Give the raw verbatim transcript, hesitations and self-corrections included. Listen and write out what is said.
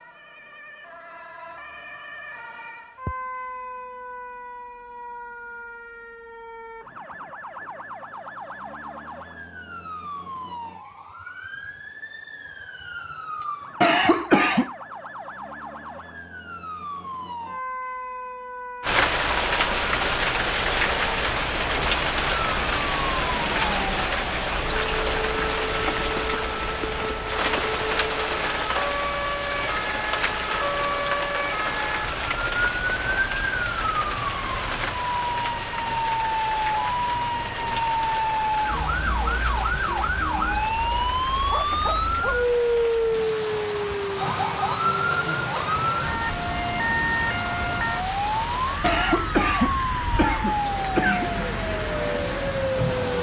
(no speech)